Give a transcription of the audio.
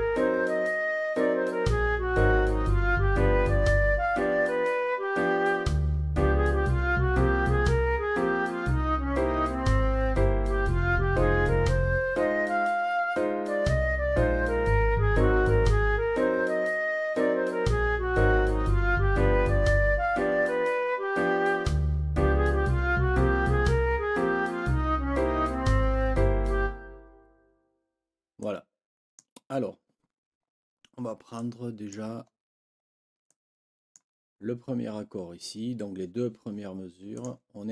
Voilà. Alors, on va prendre déjà le premier accord ici, donc les deux premières mesures. On est